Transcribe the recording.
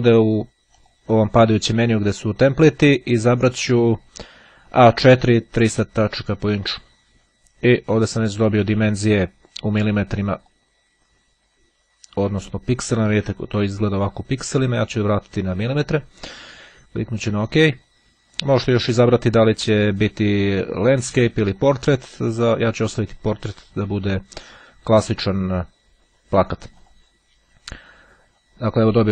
U ovom padajućem meniju gde su templeti izabrat ću A4 300 tačaka po inču. I ovdje sam već dobio dimenzije u milimetrima, odnosno pikselima. Vidite, to izgleda ovako u pikselima, ja ću je vratiti na milimetre. Kliknut ću na OK. Možete još izabrati da li će biti landscape ili portret. Ja ću ostaviti portret da bude klasičan plakat. Dakle, evo dobio